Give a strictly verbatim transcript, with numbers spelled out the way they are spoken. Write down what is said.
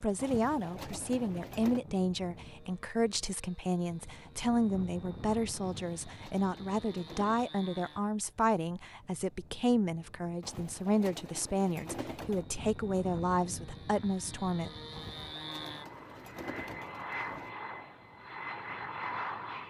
Brasiliano, perceiving their imminent danger, encouraged his companions, telling them they were better soldiers and ought rather to die under their arms fighting, as it became men of courage, than surrender to the Spaniards, who would take away their lives with utmost torment.